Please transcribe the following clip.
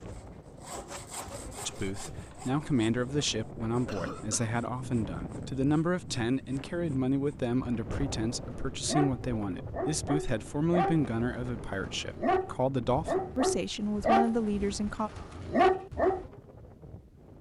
Booth, now commander of the ship, went on board, as they had often done, to the number of 10, and carried money with them under pretense of purchasing what they wanted. This Booth had formerly been gunner of a pirate ship, called the Dolphin. Conversation with one of the leaders in